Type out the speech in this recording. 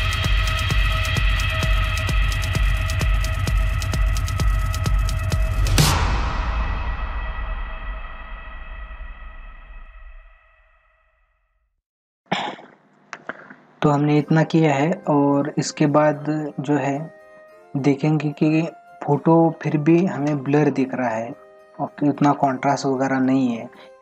तो हमने इतना किया है और इसके बाद जो है देखेंगे कि फ़ोटो फिर भी हमें ब्लर दिख रहा है और उतना कॉन्ट्रास्ट वगैरह नहीं है।